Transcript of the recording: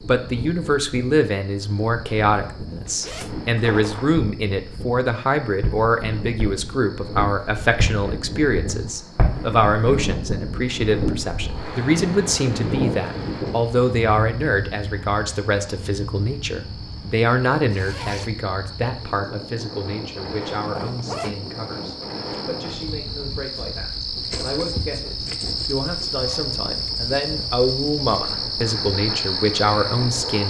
But the universe we live in is more chaotic than this, and there is room in it for the hybrid or ambiguous group of our affectional experiences, of our emotions and appreciative perception. The reason would seem to be that, although they are inert as regards the rest of physical nature, they are not inert as regards that part of physical nature which our own skin covers. But just you make them break like that, and I won't get it. You will have to die sometime, and then Aumuma. Physical nature which our own skin